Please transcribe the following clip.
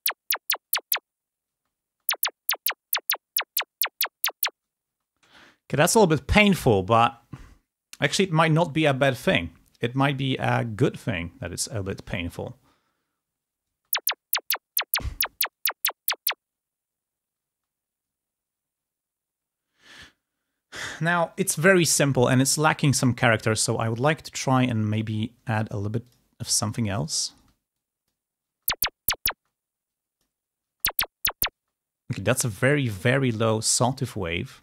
Okay, that's a little bit painful, but actually it might not be a bad thing. It might be a good thing that it's a bit painful. Now, it's very simple and it's lacking some character, so I would like to try and maybe add a little bit of something else. Okay, that's a very, very low sawtooth wave.